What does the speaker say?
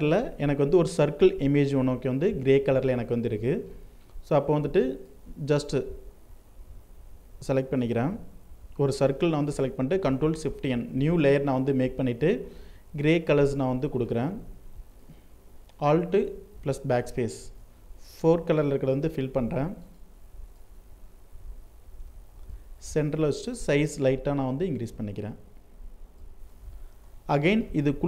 எனக்கு வந்து ஒரு சர்க்கிள் இமேஜ் ஒன்று வந்து கிரே கலரில் எனக்கு வந்து இருக்குது. ஸோ அப்போ வந்துட்டு ஜஸ்ட்டு செலக்ட் பண்ணிக்கிறேன். ஒரு சர்க்கிள் நான் வந்து செலக்ட் பண்ணிட்டு Ctrl+Shift+N நியூ லேயர் நான் வந்து மேக் பண்ணிவிட்டு கிரே கலர்ஸ் நான் வந்து கொடுக்குறேன். Alt+Backspace 4 கலரில் இருக்கிறத வந்து ஃபில் பண்ணுறேன். சென்டரில் வச்சுட்டு சைஸ் லைட்டாக நான் வந்து இன்க்ரீஸ் பண்ணிக்கிறேன். அகைன் இது